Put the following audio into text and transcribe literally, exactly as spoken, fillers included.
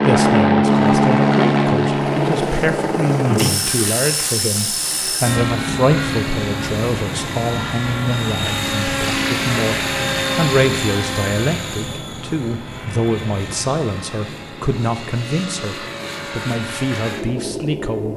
Yes, man was cast on a great coat. It was perfectly new, too large for him, and in a frightful pair of trousers, all hanging in rags and black with mud, and Raphael's dialectic, too, though it might silence her, could not convince her. But my feet are beastly cold.